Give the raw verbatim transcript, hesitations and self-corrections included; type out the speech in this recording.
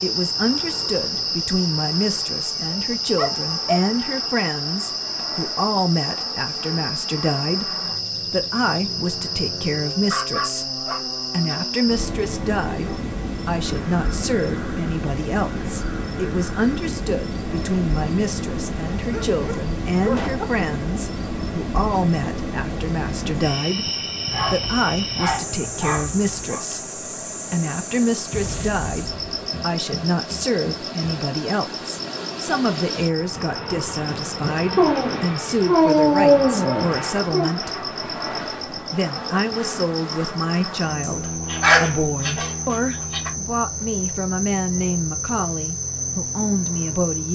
It was understood between my mistress and her children and her friends, who all met after master died, that I was to take care of mistress, and after mistress died I should not serve anybody else. It was understood between my mistress and her children and her friends, who all met after master died, that I was to take care of mistress, and after mistress died I should not serve anybody else. Some of the heirs got dissatisfied and sued for their rights or a settlement. Then I was sold with my child, a boy, or bought me from a man named Macaulay, who owned me about a year.